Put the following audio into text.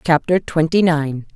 Chapter 29.